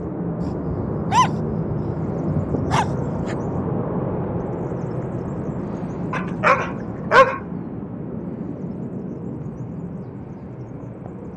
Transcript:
(no speech)